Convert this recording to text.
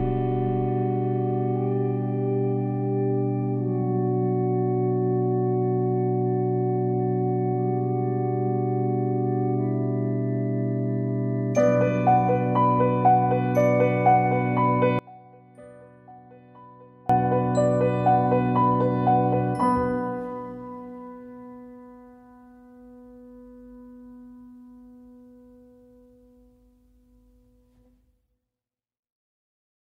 (no speech)